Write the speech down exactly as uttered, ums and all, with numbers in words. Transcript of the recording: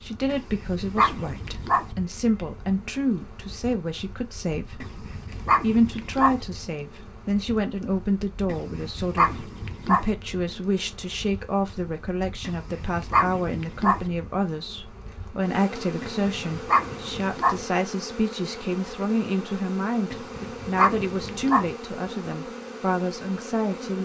She did it because it was right, and simple and true to save where she could save, even to try to save. Then she went and opened the door with a sort of impetuous wish to shake off the recollection of the past hour in the company of others, or in active exertion. Sharp, decisive speeches came thronging into her mind, now that it was too late to utter them. Father's anxiety